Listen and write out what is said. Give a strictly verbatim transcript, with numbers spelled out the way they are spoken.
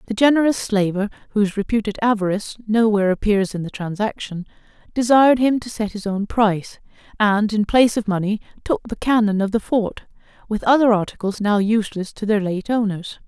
The generous slaver, whose reputed avarice nowhere appears in the transaction, desired him to set his own price, and, in place of money, took the cannon of the fort, with other articles now useless to their late owners.